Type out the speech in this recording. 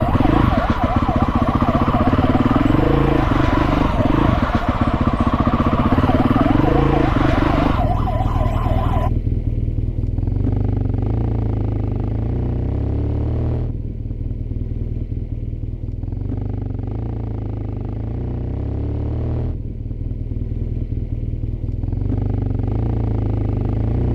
(no speech)